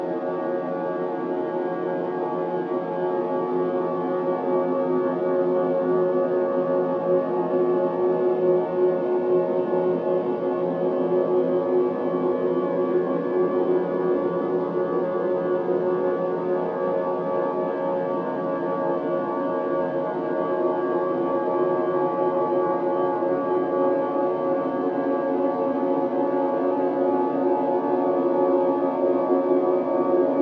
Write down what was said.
(no speech)